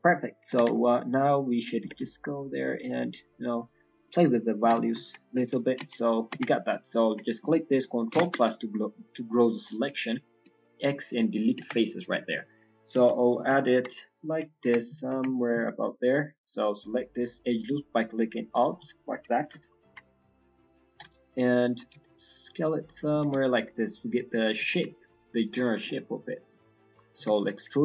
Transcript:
Perfect. So now we should just go there and play with the values a little bit. So you got that. So just click this Ctrl+ to grow the selection, X and delete faces right there. So I'll add it like this, somewhere about there. So select this edge loop by clicking Alt like that, and scale it somewhere like this to get the shape, the general shape of it. So let's extrude